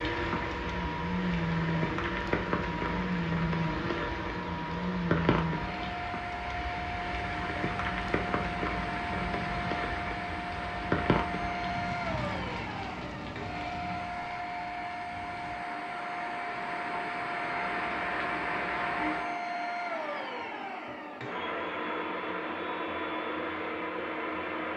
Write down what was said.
(no speech)